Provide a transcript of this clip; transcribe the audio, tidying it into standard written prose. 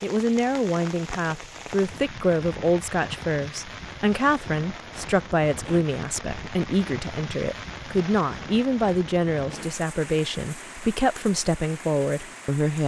It was a narrow, winding path through a thick grove of old Scotch firs, and Catherine, struck by its gloomy aspect and eager to enter it, could not, even by the general's disapprobation, be kept from stepping forward. Her head